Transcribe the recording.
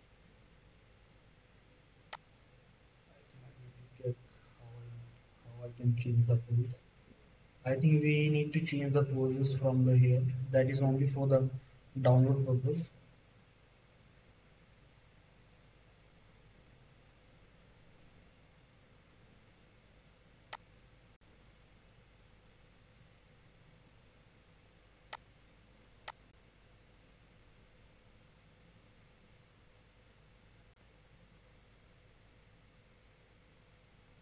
I need to check how I can change the pose. I think we need to change the poses from the here. That is only for the download purpose.